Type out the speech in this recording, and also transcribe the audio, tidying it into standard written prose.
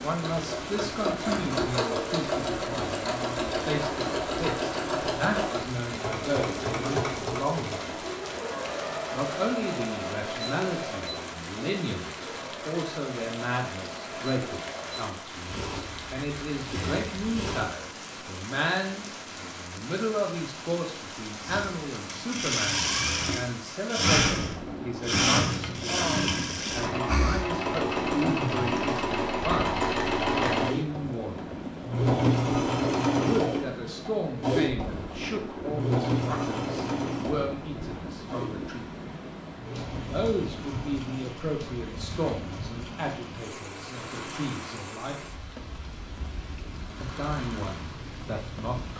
One must discontinue the frequent face-to-face text. That is known to erode the original longing. Not only the rationality of the millennials, also their madness breaketh comes to me. And it is the great noontide, when man is in the middle of his course between animal and superman, and celebrating his advanced star as his highest hope during his advance to a new morning. Would that a storm came and shook all this rottenness and worm-eatenness from the tree. Those would be the appropriate storms and agitators of the trees of life. A dying one doth not